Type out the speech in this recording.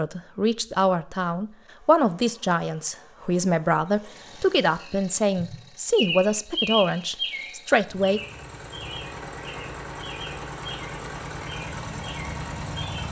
reached our town, one of these giants, who is my brother, took it up and saying, "See what a specked orange!" straightway